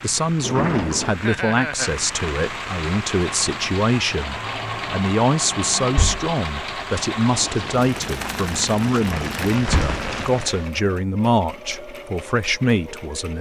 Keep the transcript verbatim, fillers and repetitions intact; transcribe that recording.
The sun's rays had little access to it owing to its situation, and the ice was so strong that it must have dated from some remote winter gotten during the march, for fresh meat was a